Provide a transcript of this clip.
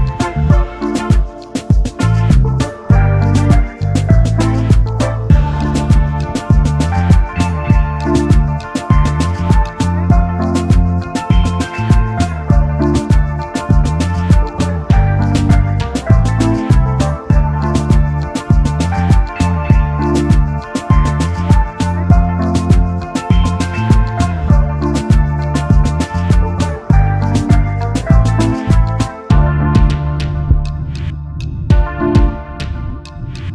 (no speech)